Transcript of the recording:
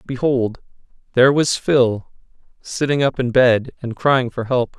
Behold, there was Phil, sitting up in bed and crying for help.